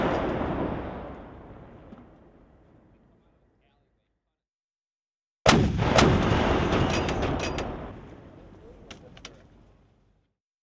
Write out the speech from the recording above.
(no speech)